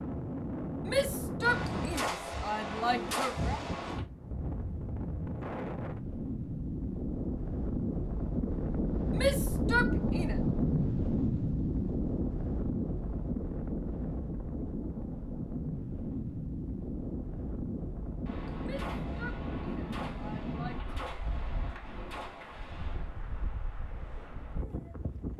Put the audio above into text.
Mr. Penis, I'd like to... Mr. Penis.